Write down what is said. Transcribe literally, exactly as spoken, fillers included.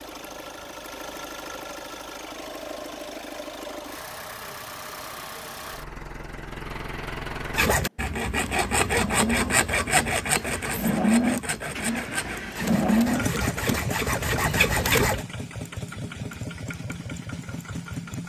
(no speech)